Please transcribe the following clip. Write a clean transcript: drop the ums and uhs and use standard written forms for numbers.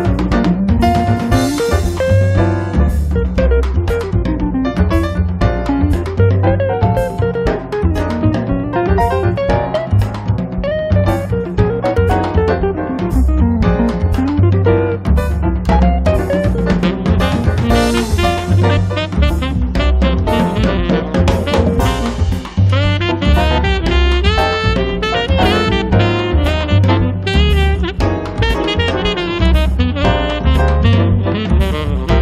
(no speech)